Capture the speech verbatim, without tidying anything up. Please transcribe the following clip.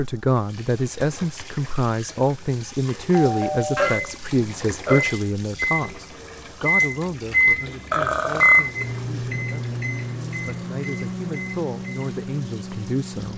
to God that its essence comprise all things immaterially as effects pre-exist virtually in their cause. God alone therefore understands all things in the sphere of essence, but neither the human soul nor the angels can do so.